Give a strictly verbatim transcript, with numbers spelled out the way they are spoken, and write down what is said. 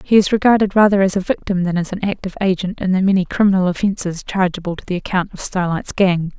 He is regarded rather as a victim than as an active agent in the many criminal offences chargeable to the account of Starlight's gang.